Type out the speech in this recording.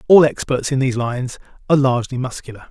All experts in these lines are largely muscular.